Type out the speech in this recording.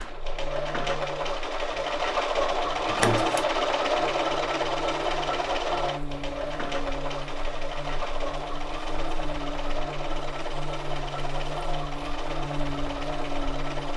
(no speech)